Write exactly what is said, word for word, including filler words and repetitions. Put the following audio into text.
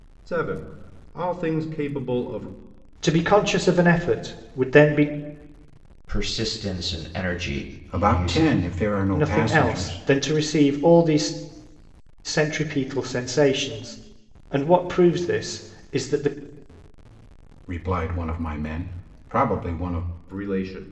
seven. Are things capable of... To be conscious of an effort would then be... persistence and energy. About ten if there are no nothing passengers. Else than to receive all these centripetal sensations. And what proves this is that the... replied one of my men, probably one of relation.